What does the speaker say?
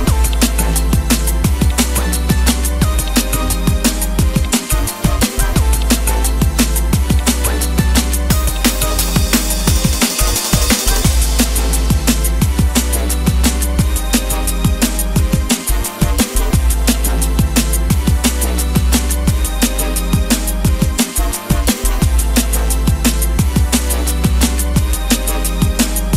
(no speech)